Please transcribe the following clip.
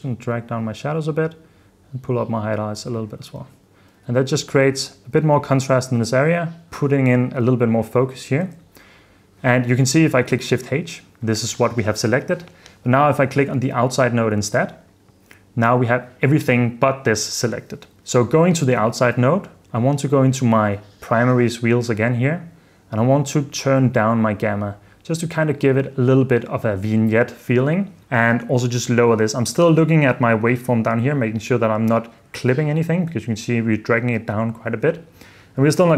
going to drag down my shadows a bit and pull up my highlights a little bit as well. And that just creates a bit more contrast in this area, putting in a little bit more focus here. And you can see if I click Shift H, this is what we have selected. But now if I click on the outside node instead, now we have everything but this selected. So going to the outside node, I want to go into my primaries wheels again here, and I want to turn down my gamma just to kind of give it a little bit of a vignette feeling, and also just lower this. I'm still looking at my waveform down here, making sure that I'm not clipping anything, because you can see we're dragging it down quite a bit. And we're still not